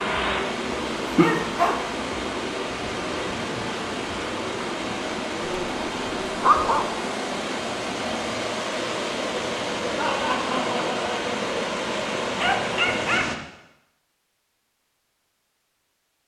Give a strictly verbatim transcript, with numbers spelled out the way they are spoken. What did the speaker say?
(no speech)